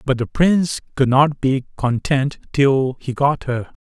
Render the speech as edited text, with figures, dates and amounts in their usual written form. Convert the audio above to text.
But the prince could not be content till he got her.